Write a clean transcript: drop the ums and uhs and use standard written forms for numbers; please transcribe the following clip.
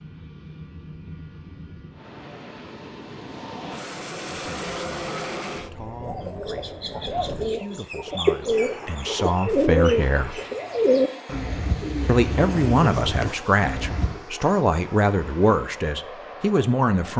Beautiful smile and soft fair hair. Nearly every one of us had a scratch. Starlight rather the worst, as he was more in the front